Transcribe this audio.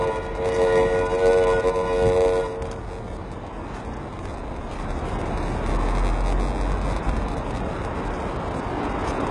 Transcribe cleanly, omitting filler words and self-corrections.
(no speech)